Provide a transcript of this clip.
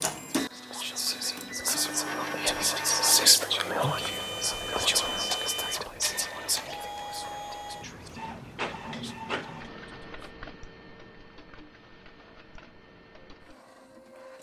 (no speech)